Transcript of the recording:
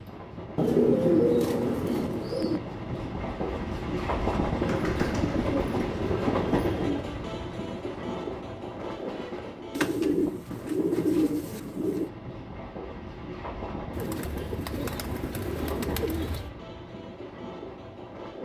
(no speech)